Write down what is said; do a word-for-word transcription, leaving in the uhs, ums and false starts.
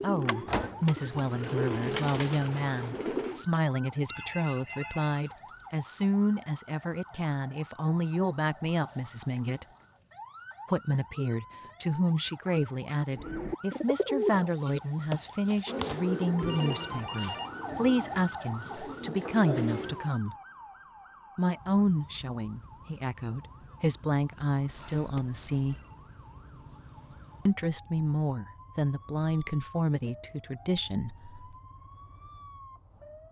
"Oh, Missus Welland," murmured, while the young man, smiling at his betrothed, replied, "As soon as ever it can, if only you'll back me up, Missus Mingott." Whitman appeared, to whom she gravely added, "If Mister Vanderluyden has finished reading the newspaper, please ask him to be kind enough to come." "My own showing?" he echoed, his blank eyes still on the sea. "Interest me more than the blind conformity to tradition."